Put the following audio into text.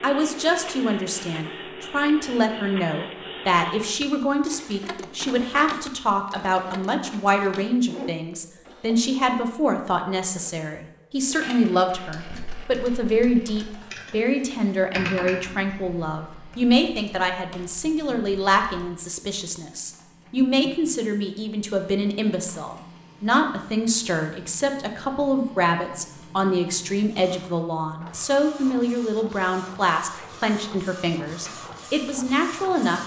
I was just, you understand, trying to let her know that if she were going to speak, she would have to talk about a much wider range of things than she had before thought necessary. He certainly loved her, but with a very deep, very tender, and very tranquil love. You may think that I had been singularly lacking in suspiciousness. You may consider me even to have been an imbecile. Not a thing stirred except a couple of rabbits on the extreme edge of the lawn, so familiar little brown flask clenched in her fingers. It was natural enough